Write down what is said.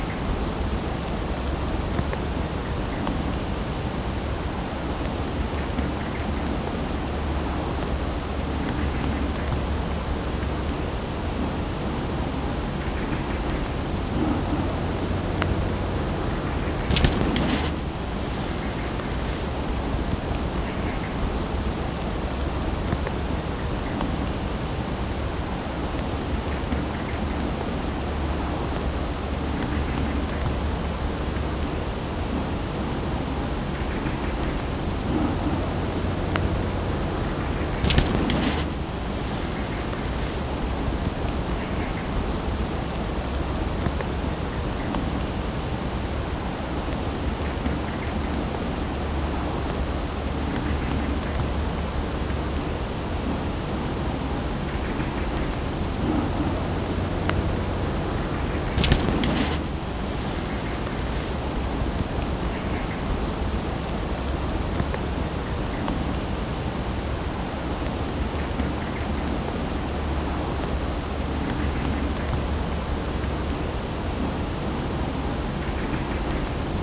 (no speech)